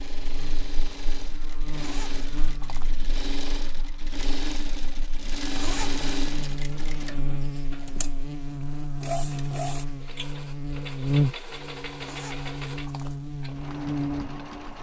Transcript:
(no speech)